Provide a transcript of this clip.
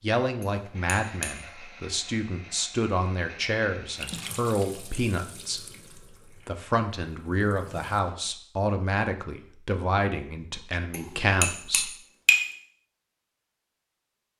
Yelling like madmen, the students stood on their chairs and hurled peanuts, the front and rear of the house automatically dividing into enemy camps.